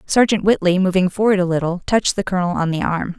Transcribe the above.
Sergeant Whitley, moving forward a little, touched the colonel on the arm.